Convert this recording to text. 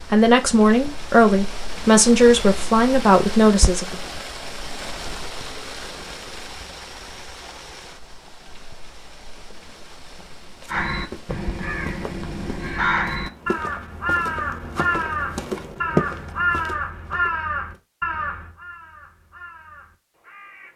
And the next morning, early, messengers were flying about with notices of it.